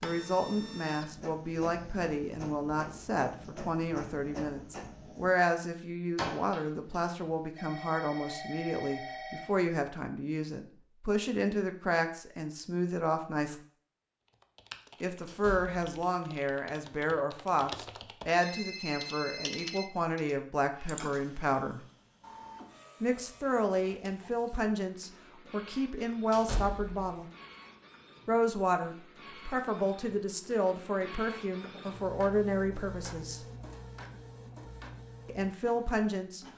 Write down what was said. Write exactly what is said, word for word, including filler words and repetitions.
The resultant mass will be like putty and will not set for twenty or thirty minutes. Whereas if you use water, the plaster will become hard almost immediately before you have time to use it. Push it into the cracks and smooth it off nicely. If the fur has long hair, as bear or fox, add to the camphor an equal quantity of black pepper in powder. Mix thoroughly and fill pungents or keep in well-stoppered bottle. Rose water, preferable to the distilled for a perfume or for ordinary purposes. And fill pungents